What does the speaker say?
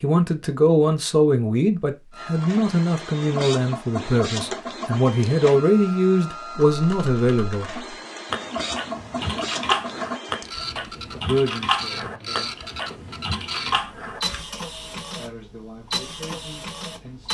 He wanted to go on sowing wheat, but had not enough communal land for the purpose, and what he had already used was not available.